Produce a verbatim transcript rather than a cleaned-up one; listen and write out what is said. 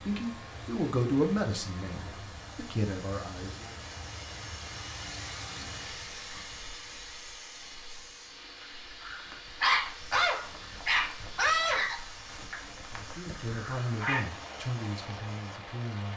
thinking we will go to a medicine man, the kid of our eyes. They're playing the game. Chunky's companions appearing.